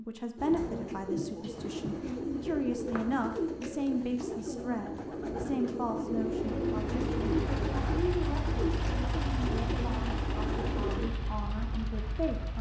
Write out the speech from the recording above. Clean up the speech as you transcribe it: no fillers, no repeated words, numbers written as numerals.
which has benefited by this superstition. Curiously enough, the same baseless thread, the same false notion of partition, honor and good faith